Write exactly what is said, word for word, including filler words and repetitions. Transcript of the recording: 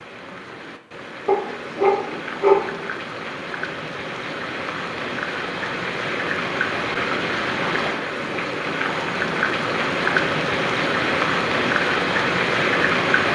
(no speech)